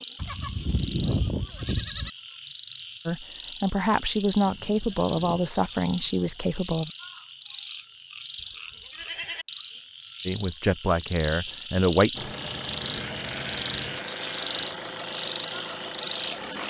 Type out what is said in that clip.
And perhaps she was not capable of all the suffering she was capable of. With jet black hair and a white